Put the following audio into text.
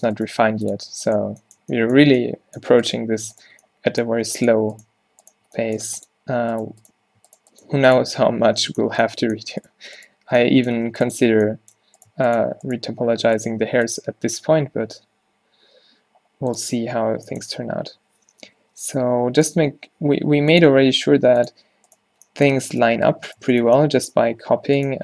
not refined yet. So we're really approaching this at a very slow pace. Who knows how much we'll have to redo. I even consider retopologizing the hairs at this point, but we'll see how things turn out. So just we made already sure that things line up pretty well just by copying